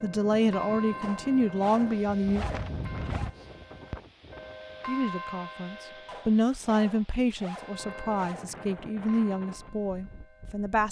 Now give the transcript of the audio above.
The delay had already continued long beyond the needed a conference, but no sign of impatience or surprise escaped even the youngest boy. From the basket